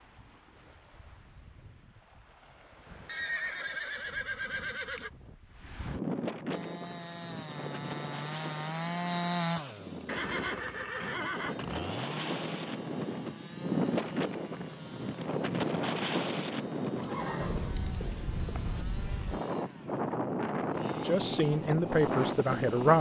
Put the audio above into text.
Just seen in the papers that I had arrived.